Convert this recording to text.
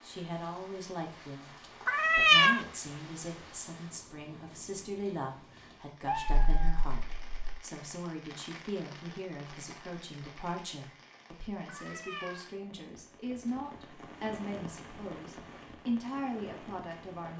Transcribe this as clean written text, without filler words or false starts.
She had always liked Will, but now it seemed as if a sudden spring of sisterly love had gushed up in her heart, so sorry did she feel to hear of his approaching departure. Appearances before strangers is not, as many suppose, entirely a product of our